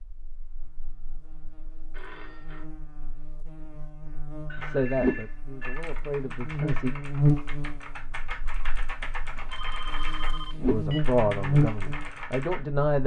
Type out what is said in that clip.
Say that, but he was a little afraid of the Tennessee. He was a fraud on the government. I don't deny that.